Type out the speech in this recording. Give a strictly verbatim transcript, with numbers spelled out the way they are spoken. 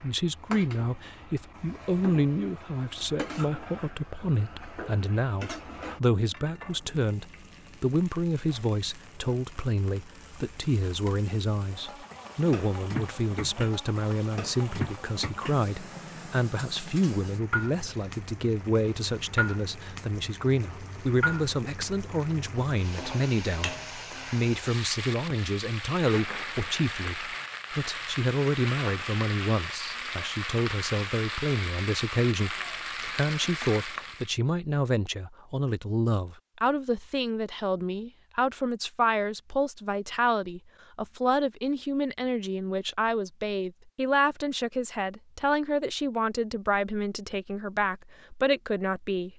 Is green now, if you only knew how I've set my heart upon it. And now, though his back was turned, the whimpering of his voice told plainly that tears were in his eyes. No woman would feel disposed to marry a man simply because he cried, and perhaps few women would be less likely to give way to such tenderness than Missus Greener. We remember some excellent orange wine at Manydown, made from Seville oranges entirely or chiefly. But she had already married for money once, as she told herself very plainly on this occasion, and she thought that she might now venture on a little love. Out of the thing that held me, out from its fires pulsed vitality, a flood of inhuman energy in which I was bathed. He laughed and shook his head, telling her that she wanted to bribe him into taking her back, but it could not be.